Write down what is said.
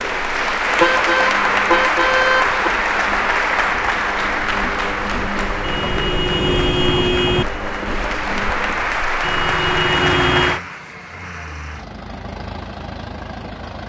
(no speech)